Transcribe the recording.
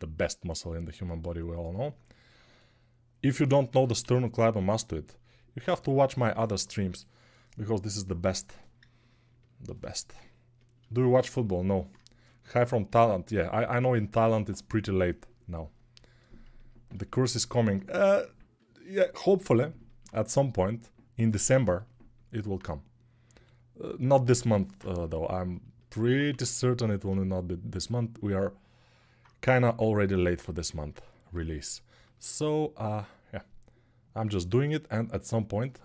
the best muscle in the human body, we all know. If you don't know the sternocleidomastoid, you have to watch my other streams, because this is the best. The best. Do you watch football? No. Hi from Thailand. Yeah, I know in Thailand it's pretty late now. The cruise is coming. Yeah, hopefully, at some point, in December, it will come. Not this month, though. I'm pretty certain it will not be this month. We are kinda already late for this month release. So, yeah, I'm just doing it, and at some point